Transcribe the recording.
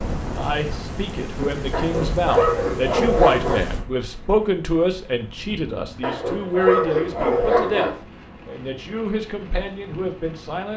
I speak it who am the king's mouth, that you, white man, who have spoken to us and cheated us these 2 weary days, be put to death, and that you, his companion, who have been silent,